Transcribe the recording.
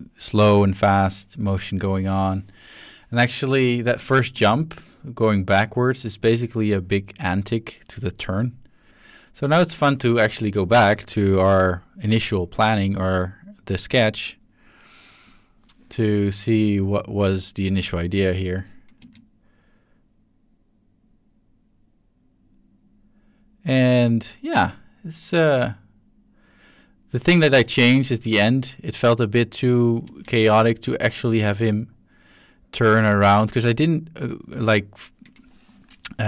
slow and fast motion going on. And actually that first jump going backwards is basically a big antic to the turn. So now it's fun to actually go back to our initial planning or the sketch to see what was the initial idea here. And yeah, it's the thing that I changed is the end. It felt a bit too chaotic to actually have him turn around, because I didn't